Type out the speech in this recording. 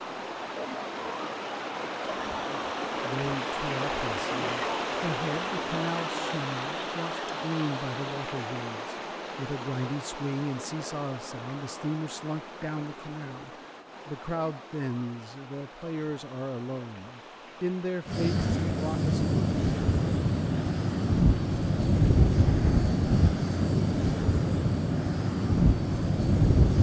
Way too obviously, ahead the canal's shimmer washed green by the water weeds. With a grindy swing and seesaw sound, the steamer slunk down the canal. The crowd thins, the players are alone. In their fates, raucous